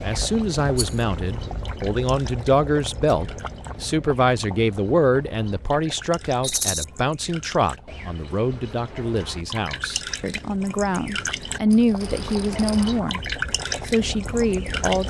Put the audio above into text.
As soon as I was mounted, holding on to Dogger's belt, Supervisor gave the word and the party struck out at a bouncing trot on the road to Dr. Livesey's house. On the ground and knew that he was no more, so she grieved all